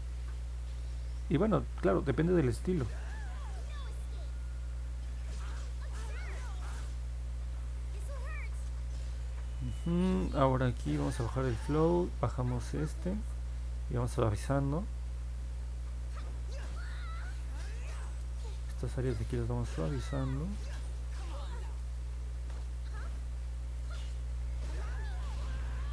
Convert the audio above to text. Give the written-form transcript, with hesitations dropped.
Y bueno, claro, depende del estilo. Ahora aquí vamos a bajar el flow, bajamos este y vamos suavizando. Estas áreas de aquí las vamos suavizando.